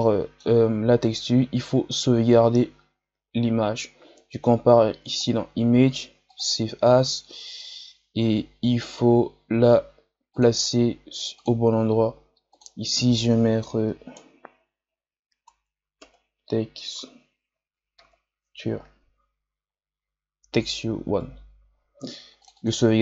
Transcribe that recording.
la texture, il faut sauvegarder l'image. Je compare ici dans Image, Save As, et il faut la placer au bon endroit. Ici, je vais mettre texture 1. Le sauvegarde.